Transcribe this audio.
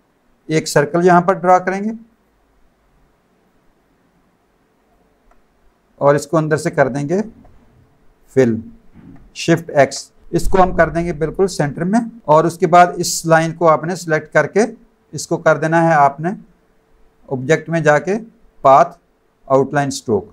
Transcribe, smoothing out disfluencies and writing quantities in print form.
एक सर्कल यहां पर ड्रा करेंगे और इसको अंदर से कर देंगे फिल, शिफ्ट एक्स, इसको हम कर देंगे बिल्कुल सेंटर में। और उसके बाद इस लाइन को आपने सिलेक्ट करके इसको कर देना है आपने ऑब्जेक्ट में जाके पाथ आउटलाइन स्ट्रोक।